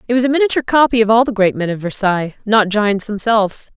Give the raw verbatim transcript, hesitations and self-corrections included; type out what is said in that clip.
It was a miniature copy of all the great men of Versailles, not giants themselves.